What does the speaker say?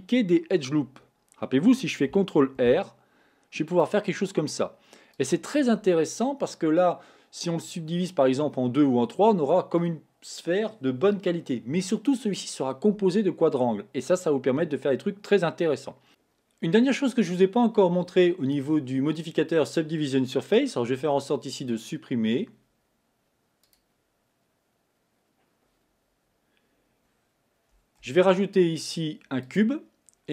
appliquer des edge loops. Rappelez-vous, si je fais CTRL-R, je vais pouvoir faire quelque chose comme ça. Et c'est très intéressant parce que là, si on le subdivise par exemple en 2 ou en 3, on aura comme une sphère de bonne qualité. Mais surtout, celui-ci sera composé de quadrangles. Et ça va vous permettre de faire des trucs très intéressants. Une dernière chose que je ne vous ai pas encore montré au niveau du modificateur Subdivision Surface. Alors je vais faire en sorte ici de supprimer. Je vais rajouter ici un cube.